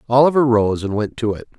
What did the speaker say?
Oliver rose and went to it.